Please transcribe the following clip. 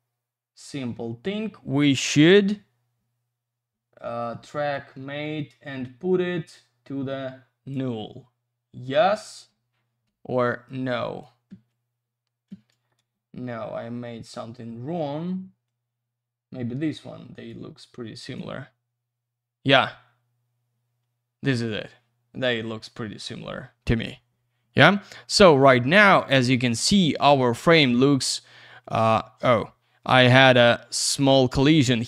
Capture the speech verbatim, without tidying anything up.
simple thing. We should uh, track mate and put it to the null. Yes or no? No, I made something wrong. Maybe this one, they looks pretty similar. Yeah, this is it. They looks pretty similar to me. Yeah, so right now, as you can see, our frame looks, uh, oh, I had a small collision